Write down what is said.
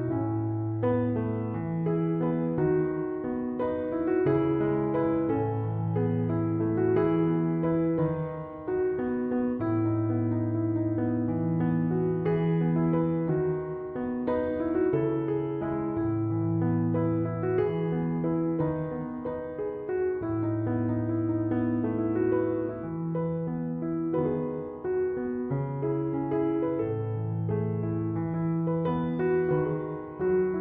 (no speech)